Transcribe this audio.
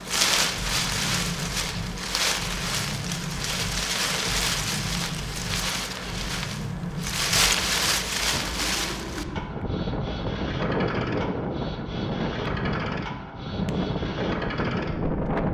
(no speech)